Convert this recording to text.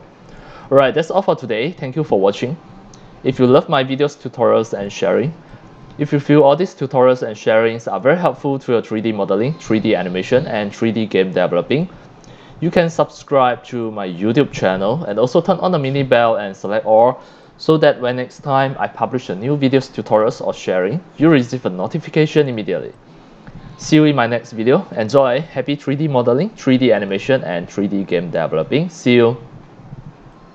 Alright, that's all for today. Thank you for watching. If you love my videos, tutorials, and sharing, if you feel all these tutorials and sharings are very helpful to your 3D modeling, 3D animation, and 3D game developing, you can subscribe to my YouTube channel and also turn on the mini bell and select all, so that when next time I publish a new videos, tutorials, or sharing, you receive a notification immediately. See you in my next video. Enjoy. Happy 3D modeling, 3D animation, and 3D game developing. See you.